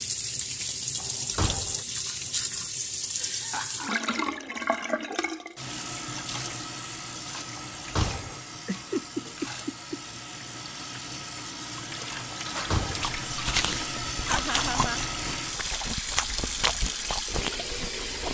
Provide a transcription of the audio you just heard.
(no speech)